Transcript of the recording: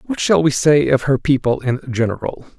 What shall we say of her people in general?